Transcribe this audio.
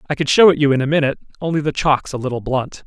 I could show it you in a minute, only the chalk's a little blunt.